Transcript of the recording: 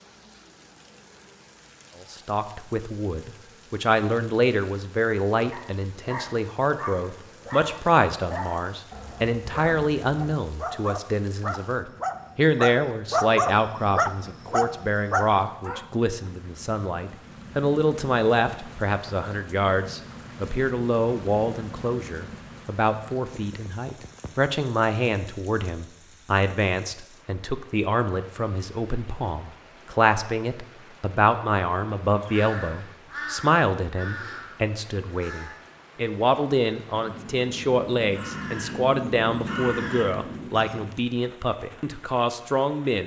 Stocked with wood, which I learned later was very light and intensely hard growth, much prized on Mars, and entirely unknown to us denizens of Earth. Here and there were slight outcroppings of quartz-bearing rock which glistened in the sunlight, and a little to my left, perhaps 100 yards, appeared a low, walled enclosure, about 4 feet in height. Stretching my hand toward him, I advanced and took the armlet from his open palm, clasping it about my arm above the elbow, smiled at him, and stood waiting. It waddled in on its 10 short legs and squatted down before the girl like an obedient puppet to cause strong men